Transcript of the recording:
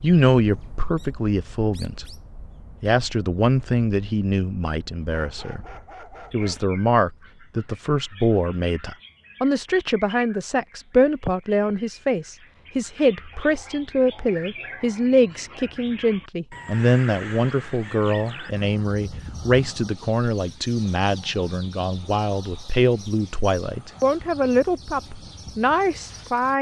You know you're perfectly effulgent. He asked her the one thing that he knew might embarrass her. It was the remark that the first Boer made to. On the stretcher behind the sacks, Bonaparte lay on his face, his head pressed into a pillow, his legs kicking gently. And then that wonderful girl and Amory raced to the corner like two mad children gone wild with pale blue twilight. Won't have a little pup. Nice, fine.